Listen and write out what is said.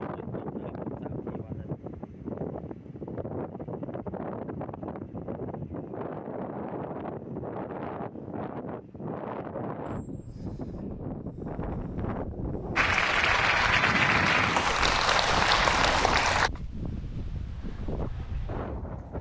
(no speech)